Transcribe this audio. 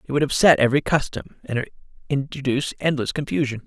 It would upset every custom and introduce endless confusion.